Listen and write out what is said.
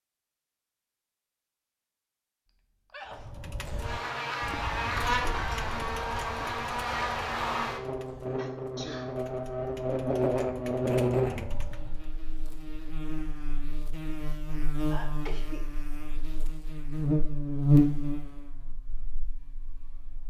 (no speech)